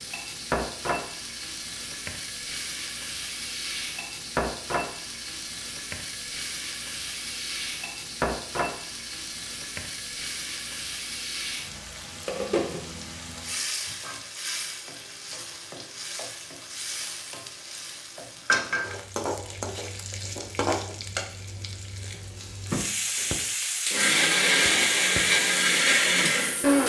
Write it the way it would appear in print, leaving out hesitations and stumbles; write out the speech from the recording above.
(no speech)